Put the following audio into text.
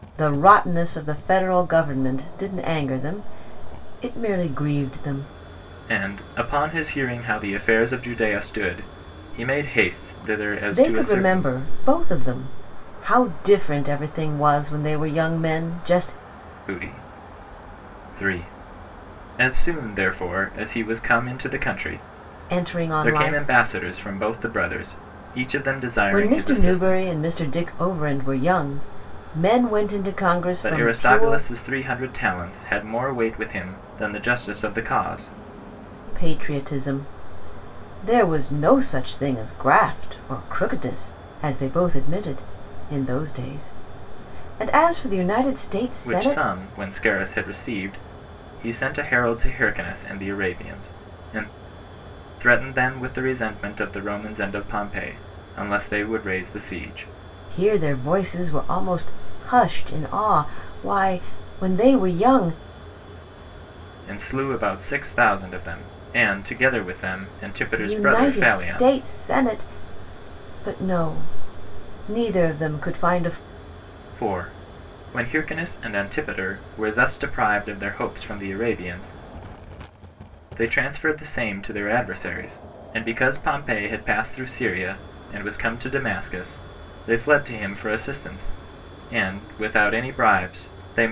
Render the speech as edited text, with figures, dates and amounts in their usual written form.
The rottenness of the federal government didn't anger them. It merely grieved them. And, upon his hearing how the affairs of Judea stood, he made haste thither as to a certain... They could remember, both of them, how different everything was when they were young men, just... Booty. 3. As soon, therefore, as he was come into the country, entering on there life, came ambassadors from both the brothers, each of them desiring his assistance. When Mr. Newberry and Mr. Dick Overend were young, men went into Congress from Aristobulus' 300 talents had more weight with him than the justice of the cause. Patriotism. There was no such thing as graft or crookedness, as they both admitted, in those days. And as for the United States Senate... Which some, when Scaurus had received, he sent a herald to Hyrcanus and the Arabians, and threatened them with the resentment of the Romans and of Pompey, unless they would raise the siege. Here their voices were almost hushed in awe. Why, when they were young... And slew about 6,000 of them, and, together with them, Antipater's brother Phalion. The United States Senate... But no, neither of them could find a... 4. When Hyrcanus and Antipater were thus deprived of their hopes from the Arabians, they transferred the same to their adversaries, and because Pompey had passed through Syria, and was come to Damascus, they fled to him for assistance, and, without any bribes, they